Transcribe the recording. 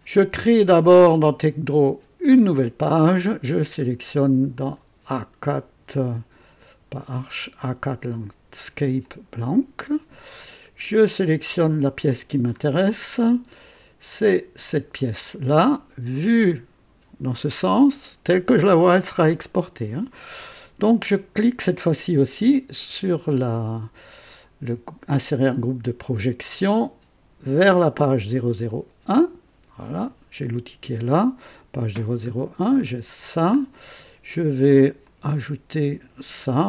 Je crée d'abord dans TechDraw une nouvelle page. Je sélectionne dans A4, pas Arch, A4 Landscape blanc. Je sélectionne la pièce qui m'intéresse. C'est cette pièce-là. Vue dans ce sens, telle que je la vois, elle sera exportée. Donc je clique cette fois-ci aussi sur insérer un groupe de projection vers la page 001. Voilà, j'ai l'outil qui est là, page 001, j'ai ça. Je vais ajouter ça.